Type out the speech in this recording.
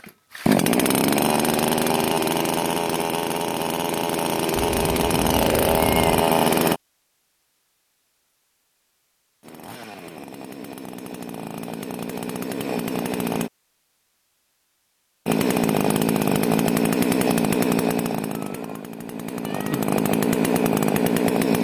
(no speech)